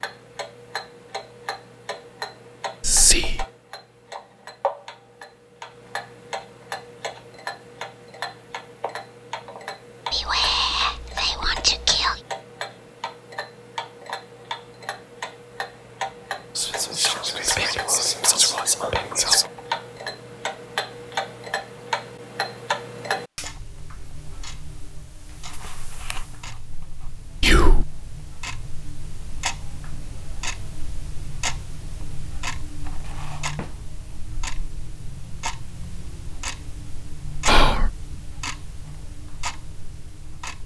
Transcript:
C. Beware, they want to kill you.